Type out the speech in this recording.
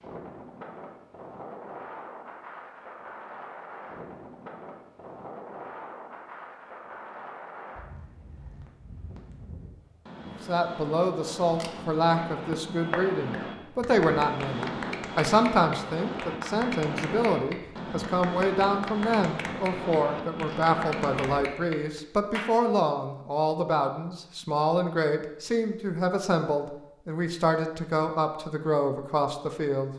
Sat below the salt for lack of this good breeding, but they were not many. I sometimes think that Santin's ability has come way down from men, or four that were baffled by the light breeze, but before long all the Bowdens, small and great, seemed to have assembled, and we started to go up to the grove across the field.